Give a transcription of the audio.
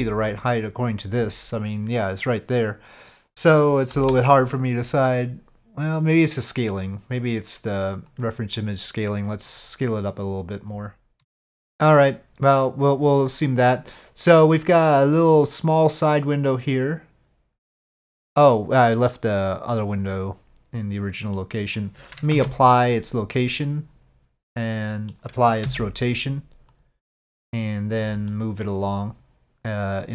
the right height according to this. I mean, yeah, it's right there. So it's a little bit hard for me to decide. Well, maybe it's the scaling. Maybe it's the reference image scaling. Let's scale it up a little bit more. All right, well, we'll assume that. So we've got a little small side window here. Oh, I left the other window in the original location. Let me apply its location and apply its rotation, and then move it along in